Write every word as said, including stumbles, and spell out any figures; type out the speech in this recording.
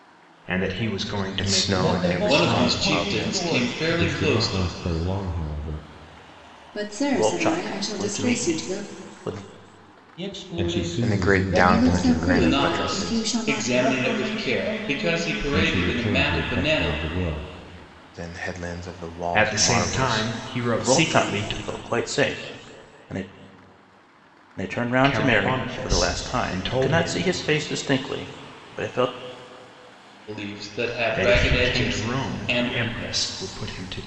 and that he was going to make snow. One, one of these chieftains came fairly close to for long, however. But sir, said I, I shall disgrace you to them. In the great downpoint of granite buttresses. Examining it with care, because he paraded in a mat of banana. Then headlands of the wall. At the same time, he wrote secretly to feel quite safe. And I, and I turned round to Mary for the last time. I could not see his face distinctly, but I felt believes that at ragged edges and the Empress would put him to